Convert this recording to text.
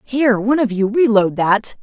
Here, one of you reload that.